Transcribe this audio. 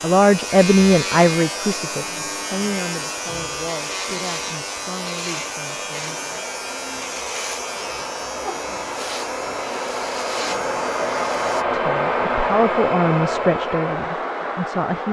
A large ebony and ivory crucifix hanging on the colored wall stood out in strong relief from the furniture. A powerful arm was stretched over them, and saw a